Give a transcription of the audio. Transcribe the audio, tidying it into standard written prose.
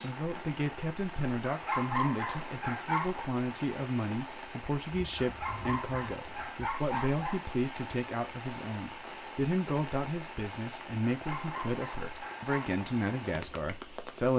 As a result, they gave Captain Penruddock, from whom they took a considerable quantity of money, a Portuguese ship and cargo, with what bale he pleased to take out of his own, bid him go about his business, and make what he could of her, never again to Madagascar, fell